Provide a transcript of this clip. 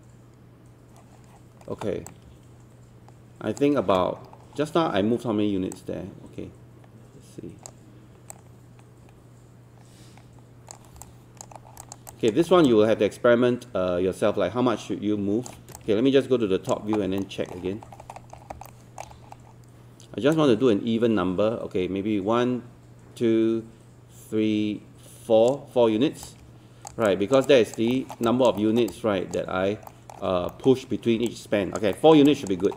Okay. I think about, just now I moved how many units there? Okay. Let's see. Okay, this one you will have to experiment yourself, like how much should you move. Okay, let me just go to the top view and then check again. I just want to do an even number. Okay, maybe 1, 2, 3, 4 units. Right, because that is the number of units, right, that I push between each span. Okay, 4 units should be good.